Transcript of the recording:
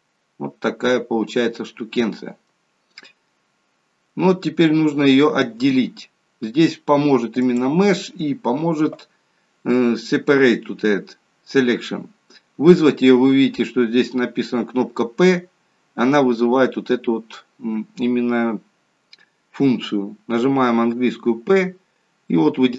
Вот такая получается штукенция. Ну вот теперь нужно ее отделить. Здесь поможет именно Mesh и поможет Separate вот этот Selection. Вызвать ее, вы видите, что здесь написана кнопка P. Она вызывает вот эту вот именно функцию. Нажимаем английскую P. И вот